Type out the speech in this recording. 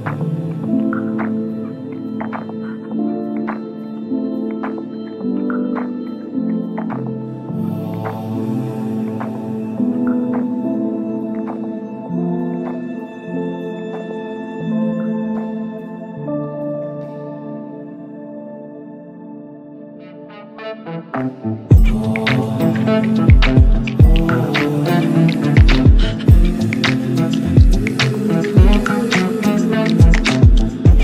(no speech)